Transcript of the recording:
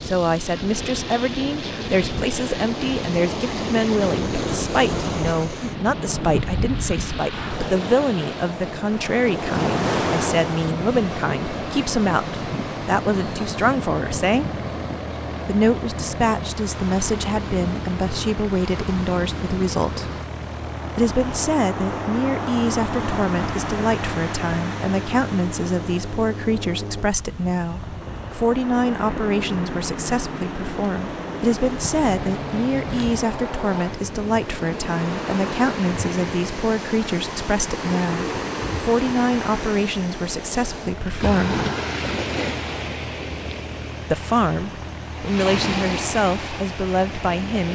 So I said, Mistress Everdene, there's places empty, and there's gifted men willing, but the spite, no, not the spite, I didn't say spite, but the villainy of the contrary kind, I said, meaning womankind, keeps 'em out. That wasn't too strong for us, eh? The note was dispatched as the message had been, and Bathsheba waited indoors for the result. It has been said that mere ease after torment is delight for a time, and the countenances of these poor creatures expressed it now. 49 operations were successfully performed. It has been said that mere ease after torment is delight for a time, and the countenances of these poor creatures expressed it now. 49 operations were successfully performed. The farm, in relation to herself as beloved by him